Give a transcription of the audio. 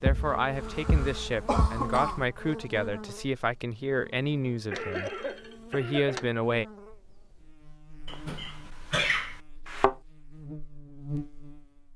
Therefore I have taken this ship and got my crew together to see if I can hear any news of him, for he has been away.